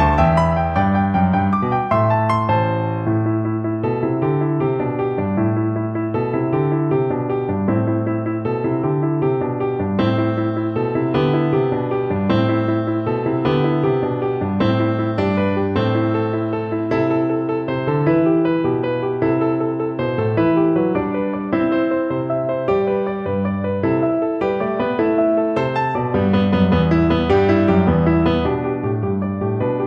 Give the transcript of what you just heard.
(no speech)